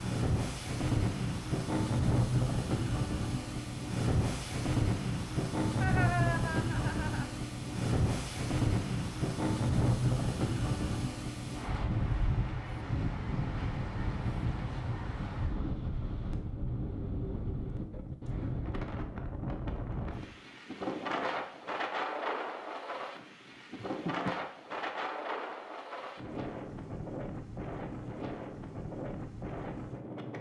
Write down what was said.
(no speech)